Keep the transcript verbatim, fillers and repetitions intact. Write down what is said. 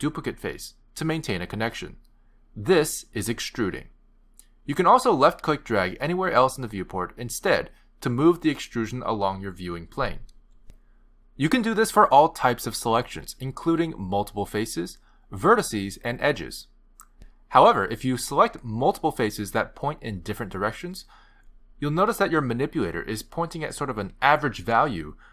duplicate face to maintain a connection. This is extruding. You can also left-click drag anywhere else in the viewport instead to move the extrusion along your viewing plane. You can do this for all types of selections, including multiple faces, vertices, and edges. However, if you select multiple faces that point in different directions, you'll notice that your manipulator is pointing at sort of an average value